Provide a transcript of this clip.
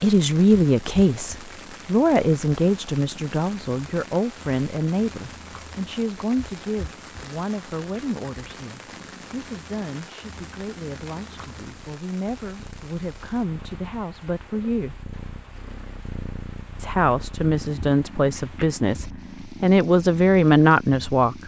It is really a case. Laura is engaged to Mr. Dalzell, your old friend and neighbor, and she is going to give one of her wedding orders here. Mrs. Dunn should be greatly obliged to you, for we never would have come to the house but for you." House to Mrs. Dunn's place of business, and it was a very monotonous walk.